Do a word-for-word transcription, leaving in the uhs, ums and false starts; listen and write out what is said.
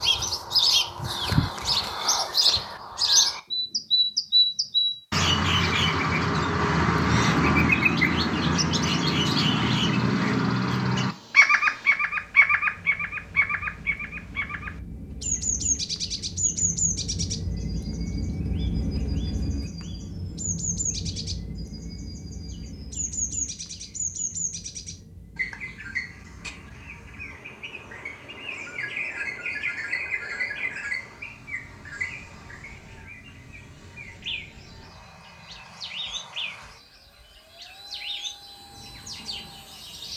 (no speech)